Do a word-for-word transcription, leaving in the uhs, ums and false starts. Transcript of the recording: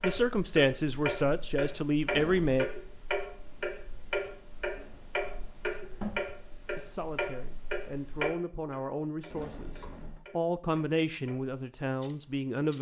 The circumstances were such as to leave every man solitary and thrown upon our own resources, all combination with other towns being unavailable.